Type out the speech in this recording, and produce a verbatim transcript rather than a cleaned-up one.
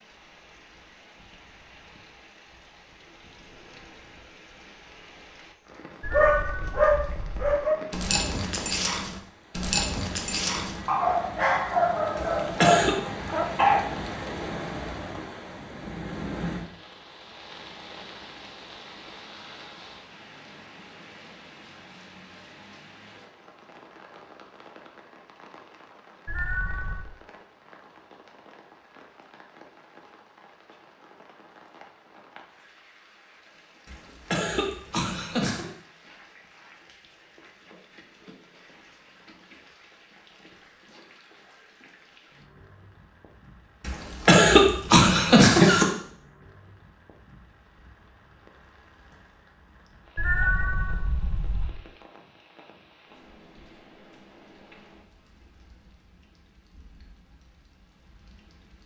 (no speech)